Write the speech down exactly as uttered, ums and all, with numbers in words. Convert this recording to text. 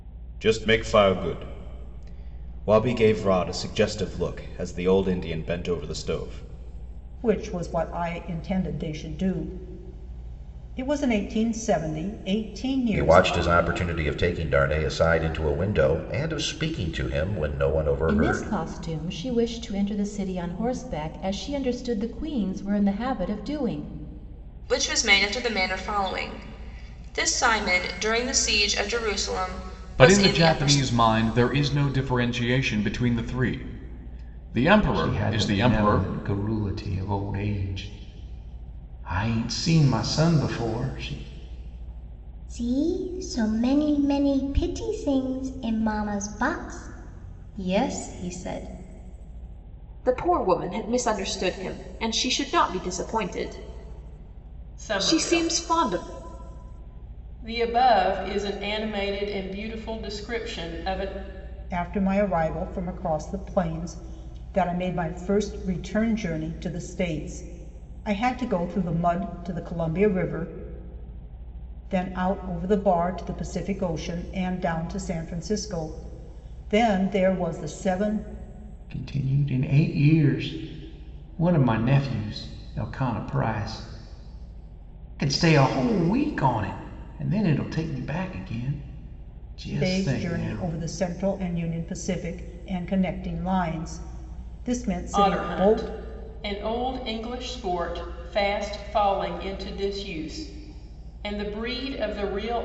Just make fire good. Wabi gave Rod a suggestive look as the old Indian bent over the stove. Which was what I intended they should do. It was in eighteen seventy, eighteen years. He watched his opportunity of taking Darnay aside into a window and of speaking to him when no one overheard. In this costume, she wished to enter the city on horseback, as she understood the queens were in the habit of doing. Which was made after the manner following. This Simon, during the siege of Jerusalem, But in the in Japanese the mind, there is no differentiation between the three. The Emperor is the Emperor. Garrulity of old age. I ain't seen my son before. She... See, so many, many pitty things in Mama's box. Yes, he said. The poor woman had misunderstood him, and she should not be disappointed. Somerville. She seems fond of him. The above is an animated and beautiful description of it. After my arrival from across the plains, that I made my first return journey to the States. I had to go through the mud to the Columbia River, then out over the bar to the Pacific Ocean and down to San Francisco. Then there was the seven... Continued in eight years. One of my nephews, Elkanah Price, could stay a whole week on it, and then it'll take me back again. Just days journey now. Over the Central and Union Pacific and connecting lines. This meant sitting on a boat. An old English sport fast falling into disuse, and the breed of the real